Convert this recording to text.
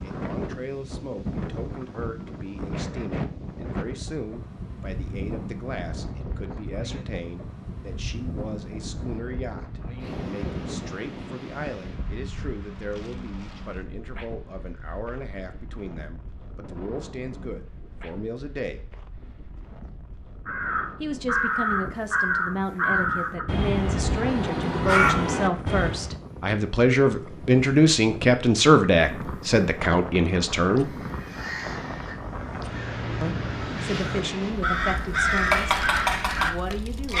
A long trail of smoke betokened her to be a steamer, and very soon, by the aid of the glass, it could be ascertained that she was a schooner yacht, making straight for the island. It is true that there will be but an interval of an hour and a half between them, but the rule stands good, 4 meals a day. He was just becoming accustomed to the mountain etiquette that commands a stranger to divulge himself first. I have the pleasure of introducing Captain Servadac, said the Count in his turn. Said the fisherman with affected sternness. What are you doing?